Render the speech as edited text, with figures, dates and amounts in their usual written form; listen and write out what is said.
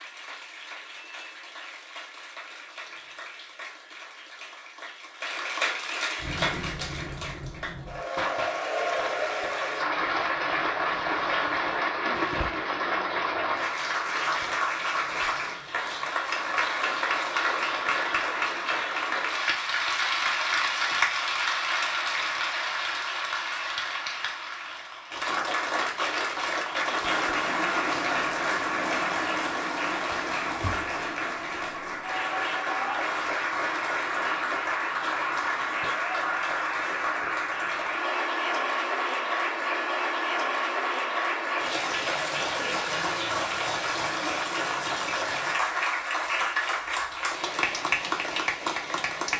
(no speech)